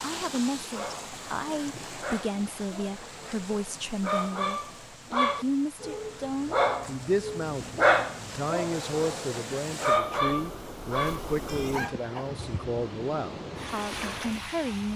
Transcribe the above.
I have a message. Began Sylvia, her voice trembling a little. Are you Mr. Stone? He dismounted, tying his horse to the branch of a tree, ran quickly into the house and called aloud. Can hurry,